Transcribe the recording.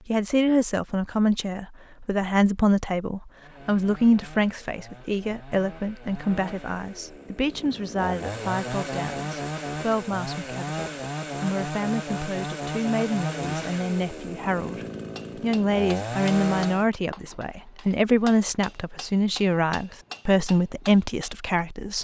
She had seated herself on a common chair, with her hands upon the table, and was looking into Frank's face with eager, eloquent, and combative eyes. The Beechams resided at 5 Bob Downs, 12 miles from capital, and were a family composed of 2 maiden ladies and their nephew Harold. Young ladies are in the minority up this way, and every one is snapped up as soon as she arrives, a person with the emptiest of characters.